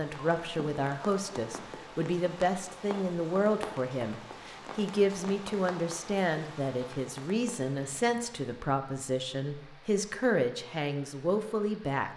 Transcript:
rupture with our hostess would be the best thing in the world for him. He gives me to understand that if his reason assents to the proposition, his courage hangs woefully back.